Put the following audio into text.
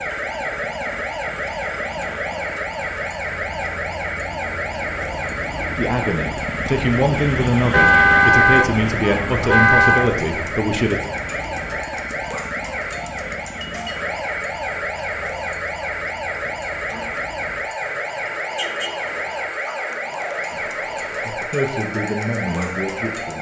The agony. Taking one thing with another. It appeared to me to be an utter impossibility, but we should have... Cursed be the memory of the Egyptians.